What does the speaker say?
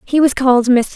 He was called Mr.